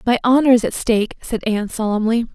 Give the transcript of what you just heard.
"My honor is at stake," said Anne solemnly.